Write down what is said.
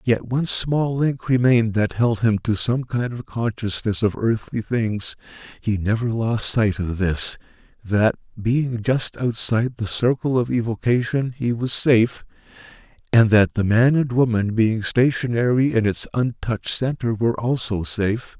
Yet one small link remained that held him to some kind of consciousness of earthly things. He never lost sight of this, that, being just outside the circle of evocation, he was safe, and that the man and woman, being stationary in its untouched center, were also safe.